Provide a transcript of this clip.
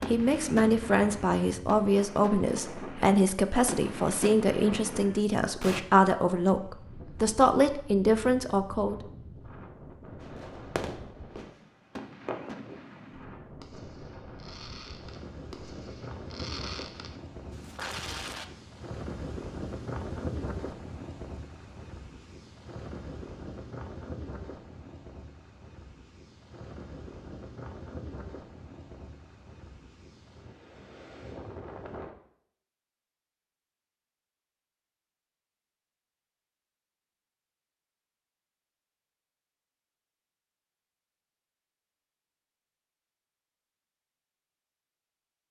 He makes many friends by his obvious openness and his capacity for seeing the interesting details which others overlook. The stolid, indifferent, or cold.